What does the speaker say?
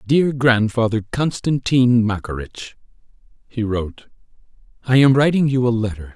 Dear Grandfather Konstantin Makarych, he wrote, I am writing you a letter.